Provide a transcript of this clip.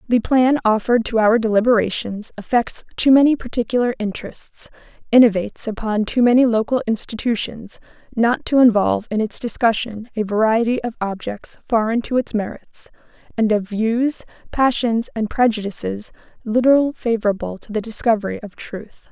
The plan offered to our deliberations affects too many particular interests, innovates upon too many local institutions, not to involve in its discussion a variety of objects foreign to its merits, and of views, passions, and prejudices little favorable to the discovery of truth.